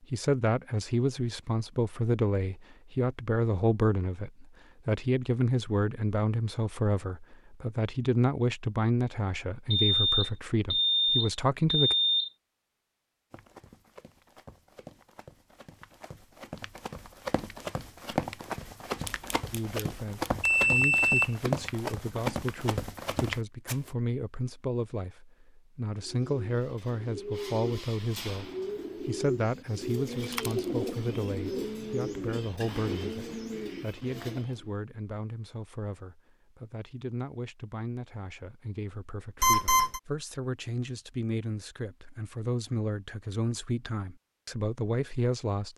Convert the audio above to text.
He said that, as he was responsible for the delay, he ought to bear the whole burden of it, that he had given his word and bound himself forever, but that he did not wish to bind Natasha and gave her perfect freedom. He was talking to the you, dear friend, only to convince you of the gospel truth, which has become for me a principle of life. Not a single hair of our heads will fall without his will. He said that, as he was responsible for the delay, he ought to bear the whole burden of it, that he had given his word and bound himself forever, but that he did not wish to bind Natasha and gave her perfect freedom. First there were changes to be made in the script, and for those Millard took his own sweet time. About the wife he has lost,